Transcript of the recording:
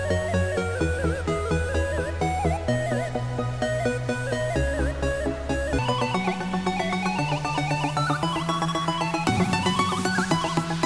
(no speech)